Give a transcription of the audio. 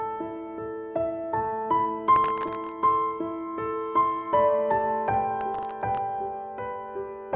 (no speech)